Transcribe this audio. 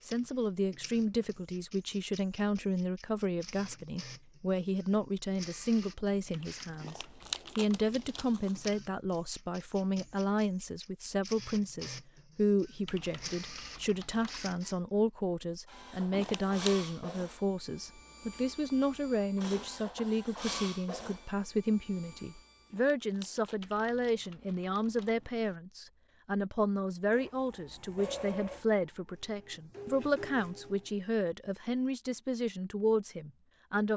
Sensible of the extreme difficulties which he should encounter in the recovery of Gascony, where he had not retained a single place in his hands, he endeavoured to compensate that loss by forming alliances with several princes, who, he projected, should attack France on all quarters and make a diversion of her forces. But this was not a reign in which such illegal proceedings could pass with impunity. Virgins suffered violation in the arms of their parents, and upon those very altars to which they had fled for protection. Several accounts which he heard of Henry's disposition towards him, and of